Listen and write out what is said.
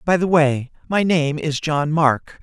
By the way, my name is John Mark.